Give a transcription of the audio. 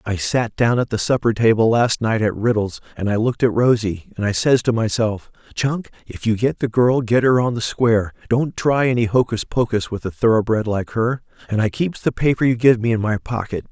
I sat down at the supper table last night at Riddle's, and I looked at Rosie, and I says to myself, Chunk, if you get the girl, get her on the square. Don't try any hocus-pocus with a thoroughbred like her. And I keeps the paper you give me in my pocket.